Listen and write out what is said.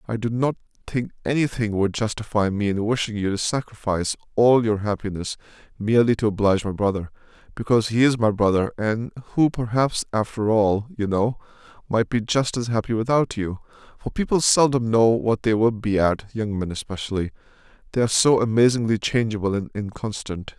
I do not think anything would justify me in wishing you to sacrifice all your happiness merely to oblige my brother, because he is my brother, and who perhaps, after all, might be just as happy without you. For people seldom know what they will be at, young men especially. They are so amazingly changeable and inconstant.